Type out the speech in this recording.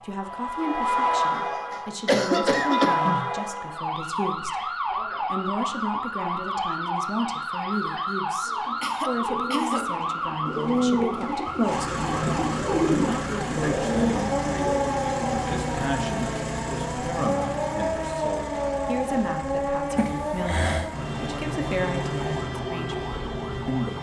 To have coffee in perfection, it should be roasted and ground just before it is used, and more should not be ground at a time than is wanted for immediate use, or if it be necessary to grind more, it should be kept close to the His passion is paramount in his soul. Here is a map that Patsy Million, which gives a fair idea of its range.